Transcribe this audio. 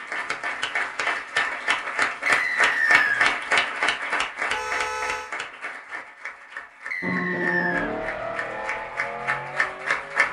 (no speech)